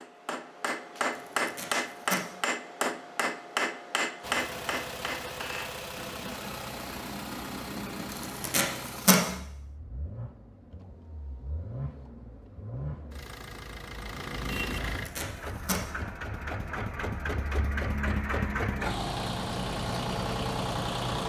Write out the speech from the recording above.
(no speech)